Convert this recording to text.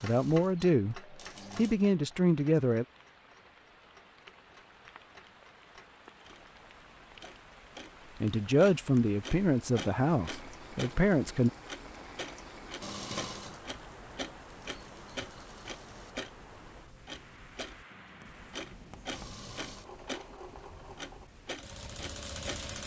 Without more ado, he began to string together a and to judge from the appearance of the house, their parents could